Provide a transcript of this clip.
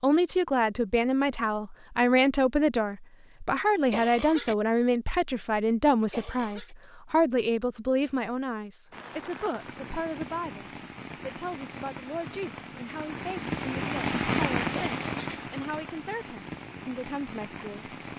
Only too glad to abandon my towel, I ran to open the door, but hardly had I done so when I remained petrified and dumb with surprise, hardly able to believe my own eyes. It's a book, a part of the Bible, that tells us about the Lord Jesus and how he saves us from the guilt and power of sin, and how we can serve him, and to come to my school.